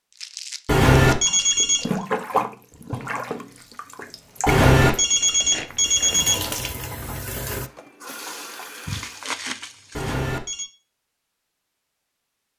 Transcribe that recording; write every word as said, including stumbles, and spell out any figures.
(no speech)